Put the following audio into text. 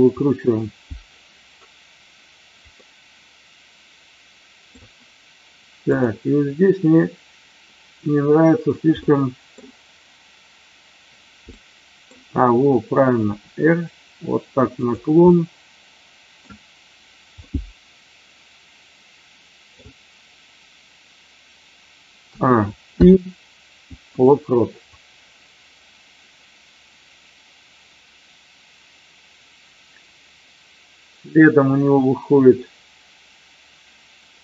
Выкручиваем. Так, и вот здесь мне не нравится слишком... во, правильно, R. Вот так наклон. И локрот. Следом у него выходит